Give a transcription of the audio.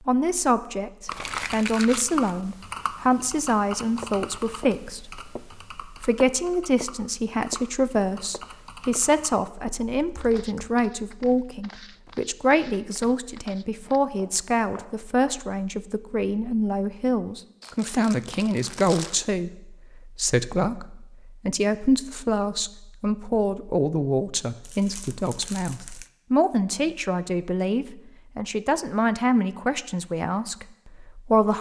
On this object, and on this alone, Hunts's eyes and thoughts were fixed. Forgetting the distance he had to traverse, he set off at an imprudent rate of walking, which greatly exhausted him before he had scaled the first range of the green and low hills. "Confound the king and his gold too," said Gluck, and he opened the flask and poured all the water into the dog's mouth. "More than teacher, I do believe, and she doesn't mind how many questions we ask." While the